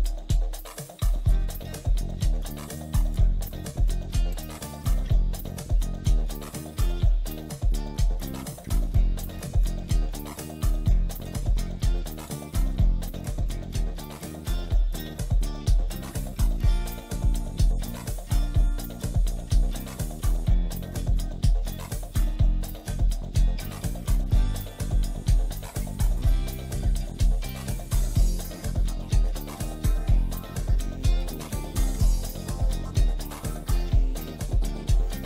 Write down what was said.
(no speech)